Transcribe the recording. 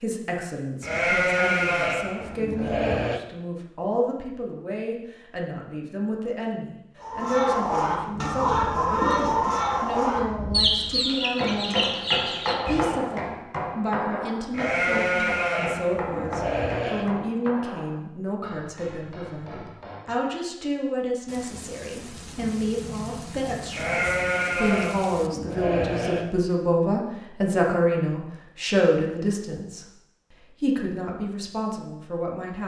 His Excellence himself gave me orders to move all the people away and not leave them with the enemy. And there was an order from the Sultan. No girl likes to be alone, peaceable by her intimate friend. And so it was, for when evening came, no carts had been provided. I'll just do what is necessary and leave off the extras. Queen Halls, the villages of Bezubova and Zakharino, showed in the distance. He could not be responsible for what might happen.